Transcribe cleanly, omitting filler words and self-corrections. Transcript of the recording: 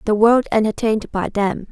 the world entertained by them.